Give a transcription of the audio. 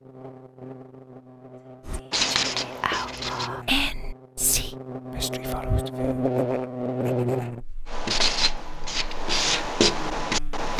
CJLNC. Mystery follows the